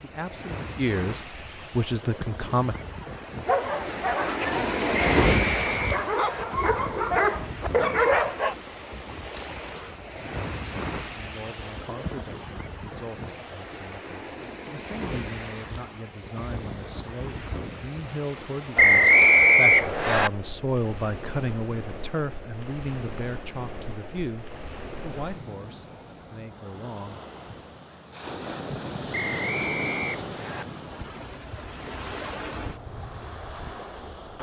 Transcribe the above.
The absent ears, which is the concomitant. For the same reason they have not yet designed on the slope from Green Hill toward the east, fashion flat on the soil by cutting away the turf and leaving the bare chalk to the view, the White Horse, an acre long,